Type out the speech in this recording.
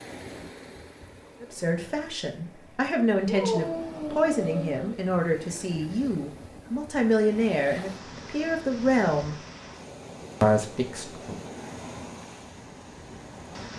Absurd fashion. I have no intention of poisoning him in order to see you, a multimillionaire and a peer of the realm. Speaks.